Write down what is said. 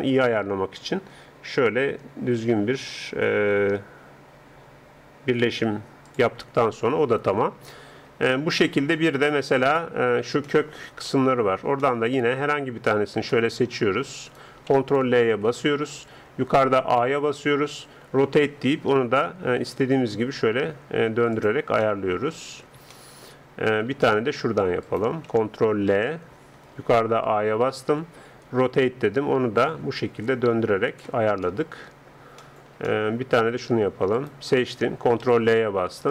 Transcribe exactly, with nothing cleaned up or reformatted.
iyi ayarlamak için şöyle düzgün bir e, birleşim yaptıktan sonra o da tamam. E, bu şekilde bir de mesela e, şu kök kısımları var. Oradan da yine herhangi bir tanesini şöyle seçiyoruz. kontrol L'ye basıyoruz. Yukarıda A'ya basıyoruz. Rotate deyip onu da e, istediğimiz gibi şöyle e, döndürerek ayarlıyoruz. E, bir tane de şuradan yapalım. kontrol L. Yukarıda A'ya bastım. Rotate dedim. Onu da bu şekilde döndürerek ayarladık. E, bir tane de şunu yapalım. Seçtim. kontrol L'ye bastım.